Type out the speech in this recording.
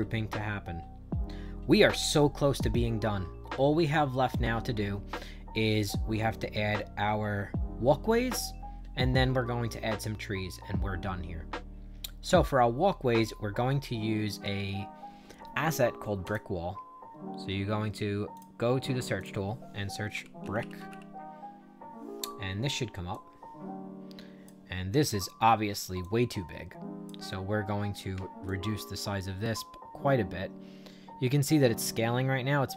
grouping to happen. We are so close to being done. All we have left now to do is we have to add our walkways, and then we're going to add some trees, and we're done here. So for our walkways, we're going to use a asset called brick wall. So you're going to go to the search tool and search brick, and this should come up. And this is obviously way too big, so we're going to reduce the size of this quite a bit. You can see that it's scaling right now. It's